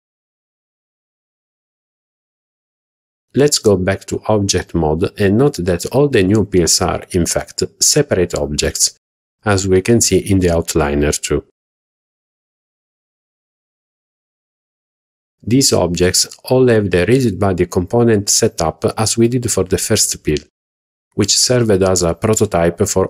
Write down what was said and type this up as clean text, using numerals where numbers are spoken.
Let's go back to object mode and note that all the new pills are, in fact, separate objects, as we can see in the outliner too. These objects all have the rigid body component set up as we did for the first pill, which served as a prototype for